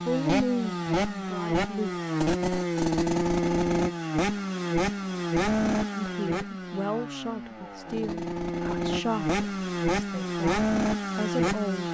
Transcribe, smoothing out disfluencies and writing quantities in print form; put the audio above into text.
Overload quietly here, well shot but still cut sharp, as they say, as of old.